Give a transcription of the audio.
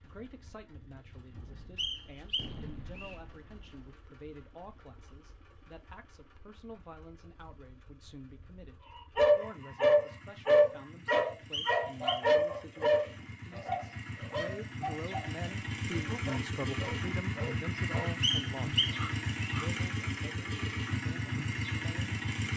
Great excitement naturally existed, and, in the general apprehension which pervaded all classes, that acts of personal violence and outrage would soon be committed, foreign residents especially found themselves placed in an alarming situation. Beasts, brave, heroic men, who, in the struggle for freedom, invented all and lost all, nobles and beggars, famine, plague,